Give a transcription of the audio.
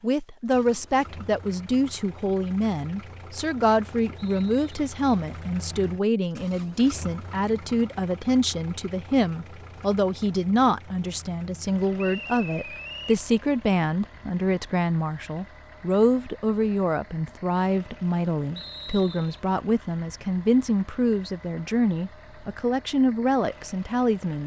With the respect that was due to holy men, Sir Godfrey removed his helmet and stood waiting in a decent attitude of attention to the hymn, although he did not understand a single word of it. The secret band, under its Grand Marshal, roved over Europe and thrived mightily. Pilgrims brought with them as convincing proofs of their journey a collection of relics and talismans